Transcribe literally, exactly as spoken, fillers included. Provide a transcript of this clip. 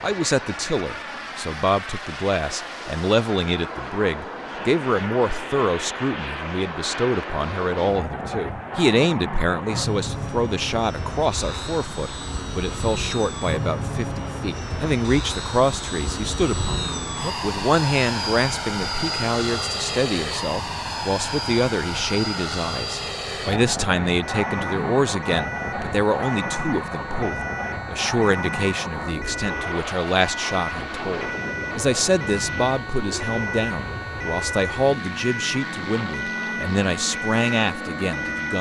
I was at the tiller, so Bob took the glass and, leveling it at the brig, gave her a more thorough scrutiny than we had bestowed upon her at all hitherto. He had aimed, apparently, so as to throw the shot across our forefoot, but it fell short by about fifty feet. Having reached the cross trees, he stood upon it, with one hand grasping the peak halyards to steady himself, whilst with the other he shaded his eyes. By this time they had taken to their oars again, but there were only two of them pulling, a sure indication of the extent to which our last shot had told. As I said this, Bob put his helm down, whilst I hauled the jib sheet to windward, and then I sprang aft again to the gun.